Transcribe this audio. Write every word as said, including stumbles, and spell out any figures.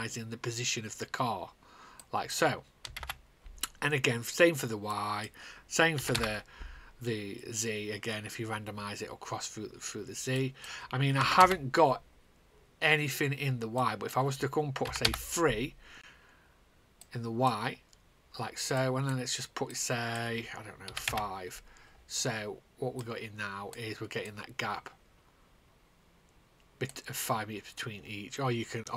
in the position of the car, like so. And again, same for the Y, same for the the Z. Again, if you randomize it, it'll cross through through the Z. I mean, I haven't got anything in the Y, but if I was to come put, say, three in the Y, like so, and then let's just put, say, I don't know, five. So what we're getting now is we're getting that gap of five meters between each. Or you can